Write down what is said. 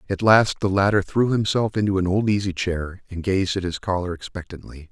At last the latter threw himself into an old easy chair and gazed at his caller expectantly.